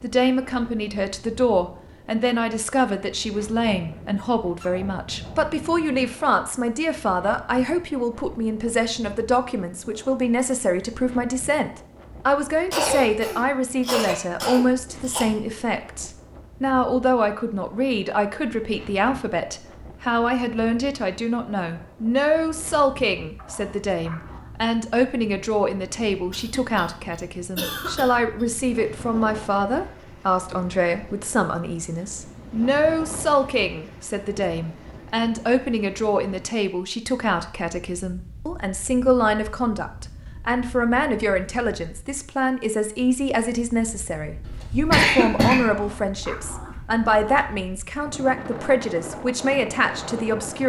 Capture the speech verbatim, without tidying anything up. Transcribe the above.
The dame accompanied her to the door, and then I discovered that she was lame and hobbled very much. But before you leave France, my dear father, I hope you will put me in possession of the documents which will be necessary to prove my descent. I was going to say that I received a letter almost to the same effect. Now, although I could not read, I could repeat the alphabet. How I had learned it, I do not know. "No sulking," said the dame, and opening a drawer in the table, she took out a catechism. "Shall I receive it from my father?" asked Andrea with some uneasiness. "No sulking," said the dame, and opening a drawer in the table, she took out a catechism. "And single line of conduct. And for a man of your intelligence, this plan is as easy as it is necessary. You must form honourable friendships, and by that means counteract the prejudice which may attach to the obscure